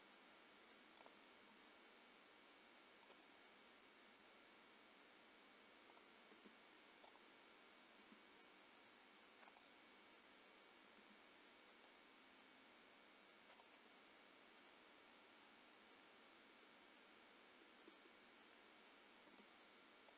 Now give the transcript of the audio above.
(no speech)